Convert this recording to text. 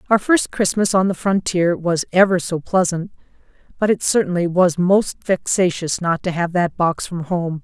Our first Christmas on the frontier was ever so pleasant, but it certainly was most vexatious not to have that box from home